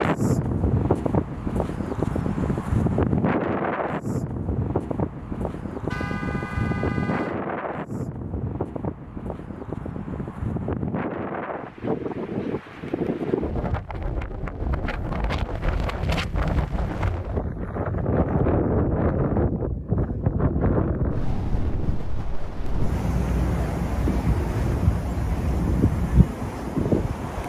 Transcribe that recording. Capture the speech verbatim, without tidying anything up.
(no speech)